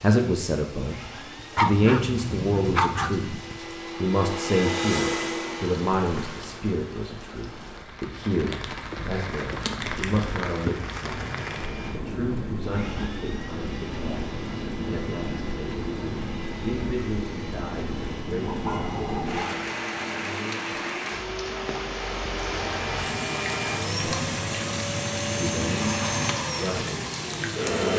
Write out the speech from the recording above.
As it was said above, to the ancients the world was a tree. We must say here, to the moderns the spirit was a tree. But here, as there, we must not omit to say, the truth proves untruthful time goes by, and at last they will come. The individuals who died in the great war. Russia.